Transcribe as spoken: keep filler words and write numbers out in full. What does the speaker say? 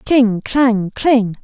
Cling, clang, cling.